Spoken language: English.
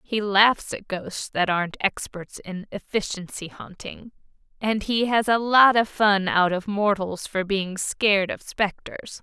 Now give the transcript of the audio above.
He laughs at ghosts that aren't experts in efficiency hunting. And he has a lot of fun out of mortals for being scared of specters.